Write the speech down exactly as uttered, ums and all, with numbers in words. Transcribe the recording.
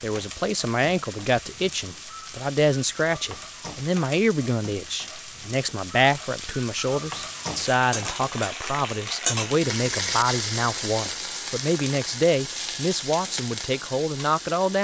There was a place on my ankle that got to itching, but I dassn't scratch it. And then my ear begun to itch. And next my back, right between my shoulders. Inside and talk about Providence and a way to make a body's mouth water. But maybe next day, Miss Watson would take hold and knock it all down.